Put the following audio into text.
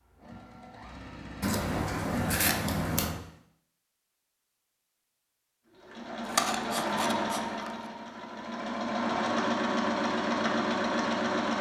(no speech)